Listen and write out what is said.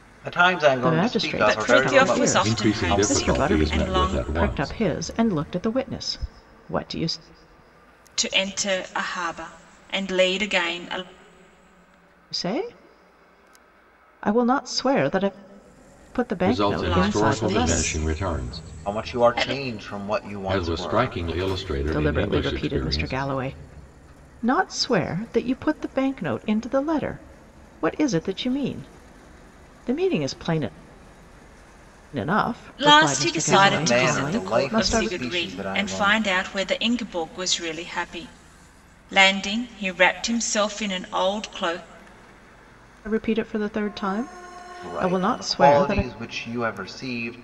The times I'm going to speak of are very Mr. Butterby pricked up his and looked at the witness. What do you say? To enter a harbour and lead again a... Say? I will not swear that I put the banknote inside the diamond. Returns. How much you are changed from what you once were. As was strikingly illustrated deliberately in repeated Mr. Galloway. Not swear that you put the banknote into the letter. What is it that you mean? The meaning is plain enough. Last he decided to visit the court of Sigurd Ring and find out whether Ingeborg was really happy. Landing, he wrapped himself in an old cloak. I repeat it for the third time. Right. I will not swear that which you have received